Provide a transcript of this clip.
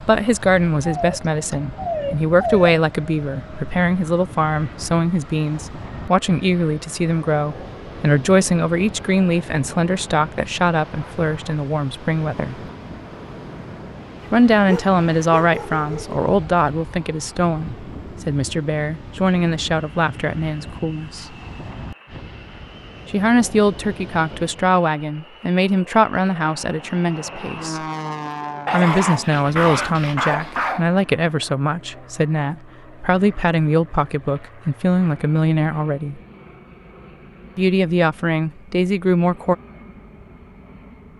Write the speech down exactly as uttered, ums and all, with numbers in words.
But his garden was his best medicine, and he worked away like a beaver, preparing his little farm, sowing his beans, watching eagerly to see them grow, and rejoicing over each green leaf and slender stalk that shot up and flourished in the warm spring weather. "Run down and tell him it is all right, Franz, or old Dot will think it is stolen," said Mister Bear, joining in the shout of laughter at Nan's coolness. She harnessed the old turkey cock to a straw wagon and made him trot round the house at a tremendous pace. "I'm in business now as well as Tommy and Jack, and I like it ever so much," said Nat, proudly patting the old pocketbook and feeling like a millionaire already. Beauty of the offering, Daisy grew more cor-